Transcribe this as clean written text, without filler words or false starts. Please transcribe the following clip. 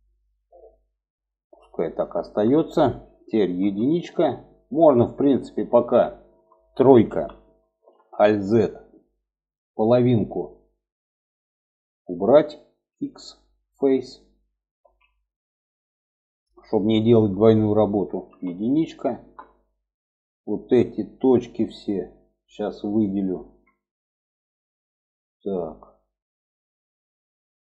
Пускай так остается. Теперь единичка. Можно, в принципе, пока тройка, Alt-Z, половинку убрать, X-Face, чтобы не делать двойную работу. Единичка. Вот эти точки все сейчас выделю. Так.